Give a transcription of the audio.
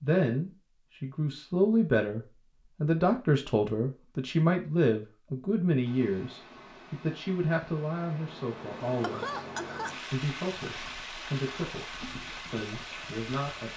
Then she grew slowly better, and the doctors told her that she might live a good many years, but that she would have to lie on her sofa always, and be helpless and a cripple, when she was not at